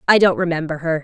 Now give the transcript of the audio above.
I don't remember her.